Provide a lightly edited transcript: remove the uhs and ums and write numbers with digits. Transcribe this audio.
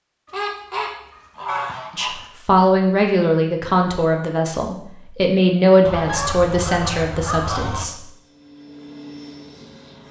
Following regularly the contour of the vessel, it made no advance toward the center of the substance.